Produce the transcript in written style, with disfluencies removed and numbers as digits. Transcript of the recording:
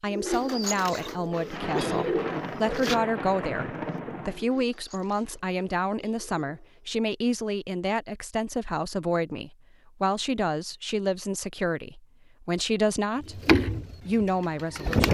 I am seldom now at Elmwood Castle. Let her daughter go there. The few weeks or months I am down in the summer, she may easily in that extensive house avoid me. While she does, she lives in security. When she does not, you know my resolution.